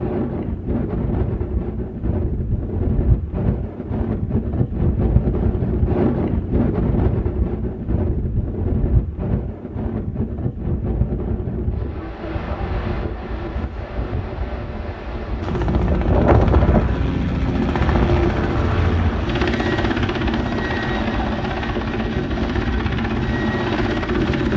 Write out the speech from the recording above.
(no speech)